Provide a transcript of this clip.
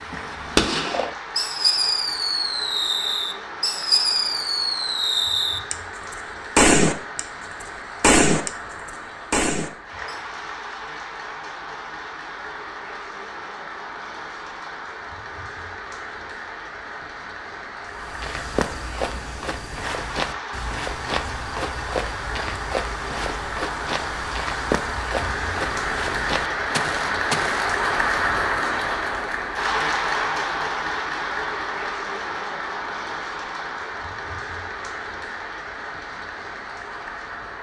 (no speech)